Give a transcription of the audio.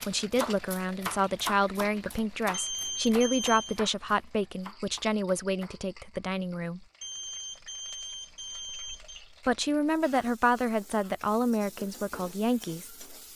When she did look around and saw the child wearing the pink dress, she nearly dropped the dish of hot bacon, which Jenny was waiting to take to the dining room. But she remembered that her father had said that all Americans were called Yankees,